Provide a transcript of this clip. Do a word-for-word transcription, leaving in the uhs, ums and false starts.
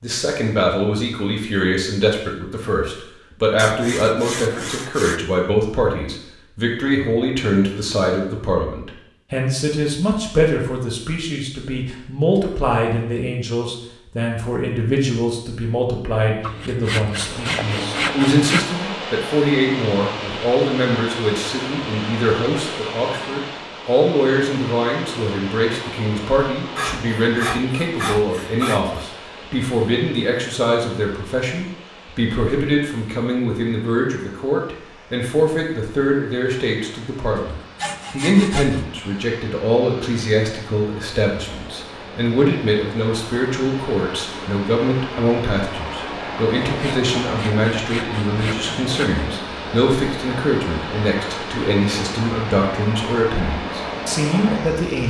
This second battle was equally furious and desperate with the first, but after the utmost efforts of courage by both parties, victory wholly turned to the side of the Parliament. Hence it is much better for the species to be multiplied in the angels than for individuals to be multiplied in the one species. It was insisted that forty-eight more, of all the members who had sitten in either house at Oxford, all lawyers and divines who had embraced the King's party, should be rendered incapable of any office, be forbidden the exercise of their profession, be prohibited from coming within the verge of the court, and forfeit the third of their estates to the Parliament. The Independents rejected all ecclesiastical establishments, and would admit of no spiritual courts, no government among pastors, no interposition of the magistrate in religious concerns, no fixed encouragement annexed to any system of doctrines or opinions. Seeing that the